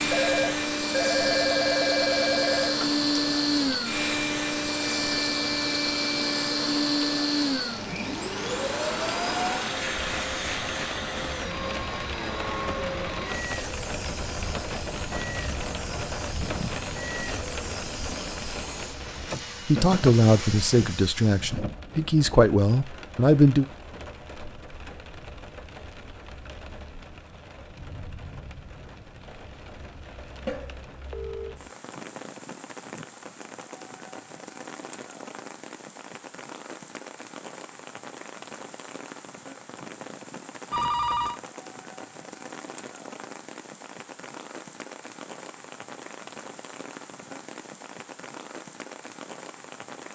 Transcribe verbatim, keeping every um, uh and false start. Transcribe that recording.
He talked aloud for the sake of distraction. He keys quite well, and I've been do-